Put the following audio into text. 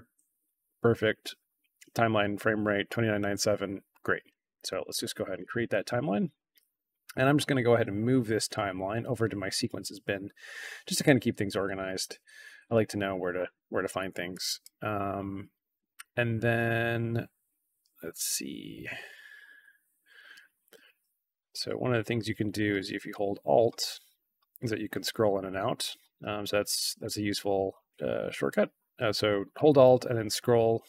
Perfect. Timeline frame rate 2997. Great. So let's just go ahead and create that timeline. And I'm just going to go ahead and move this timeline over to my sequences bin just to kind of keep things organized. I like to know where to find things. And then let's see. So one of the things you can do is if you hold Alt, is that you can scroll in and out. So that's a useful shortcut. So hold Alt and then scroll